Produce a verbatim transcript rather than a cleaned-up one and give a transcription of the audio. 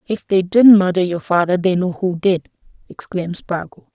"If they didn't murder your father, they know who did," exclaims Spargo.